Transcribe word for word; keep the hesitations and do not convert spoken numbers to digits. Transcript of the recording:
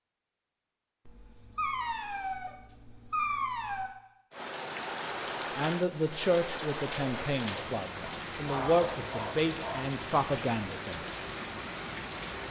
And the, the church with the campaign club, in the work of debate and propagandism.